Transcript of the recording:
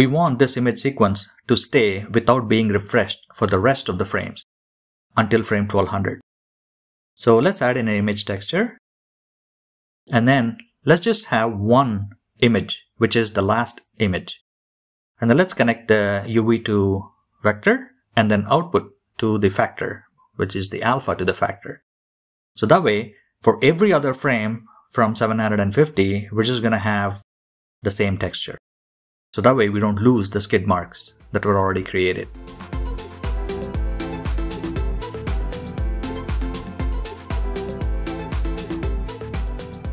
We want this image sequence to stay without being refreshed for the rest of the frames until frame 1200. So let's add in an image texture. And then let's just have one image, which is the last image. And then let's connect the UV to vector and then output to the factor, which is the alpha to the factor. So that way, for every other frame from 750, we're just going to have the same texture. So that way we don't lose the skid marks that were already created.